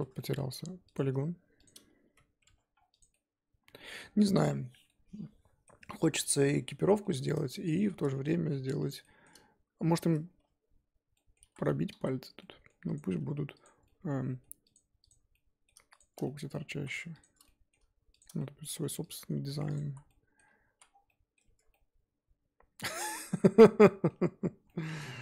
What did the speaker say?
Вот потерялся полигон. Не знаю. Хочется экипировку сделать и в то же время сделать... Может им пробить пальцы тут. Ну пусть будут когти торчащие. Надо свой собственный дизайн.